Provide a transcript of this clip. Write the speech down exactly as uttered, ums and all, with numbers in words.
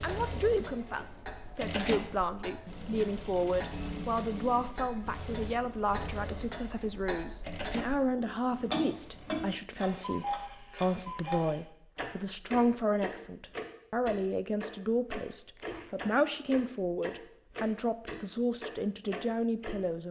"And what do you confess?" said the Duke blandly, leaning forward, while the dwarf fell back with a yell of laughter at the success of his ruse. "An hour and a half at least, I should fancy," answered the boy, with a strong foreign accent, warily against the doorpost. But now she came forward, and dropped exhausted into the downy pillows